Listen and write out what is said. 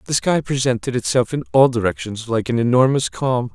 The sky presented itself in all directions like an enormous calm,